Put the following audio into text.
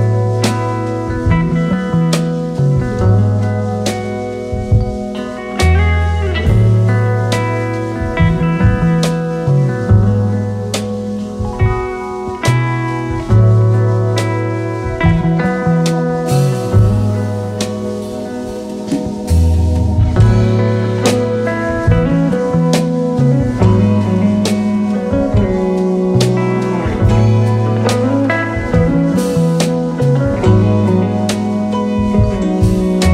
(no speech)